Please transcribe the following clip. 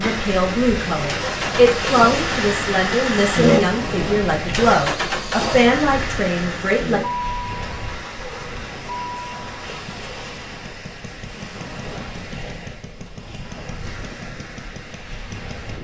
The pale blue color. It clung to the slender, missing young figure like a glove. A fan-like train of great length.